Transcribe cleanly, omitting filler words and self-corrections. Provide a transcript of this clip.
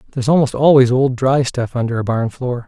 There's almost always old dry stuff under a barn floor.